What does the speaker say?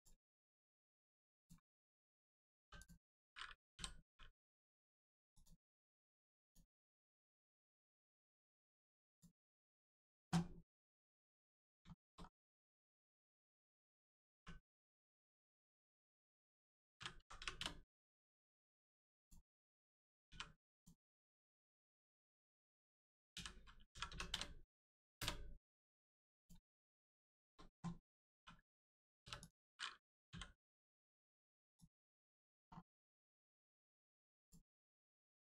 (no speech)